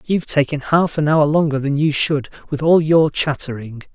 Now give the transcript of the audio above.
You've taken half an hour longer than you should with all your chattering.